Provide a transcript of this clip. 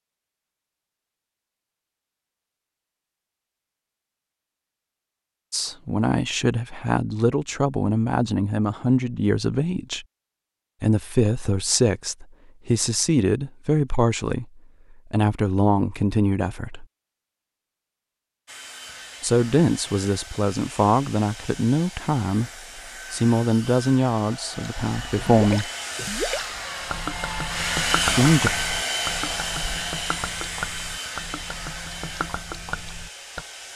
when I should have had little trouble in imagining him 100 years of age. In the 5th or 6th, he seceded very partially, and after long continued effort. So dense was this pleasant fog that I could at no time see more than a dozen yards of the path before me.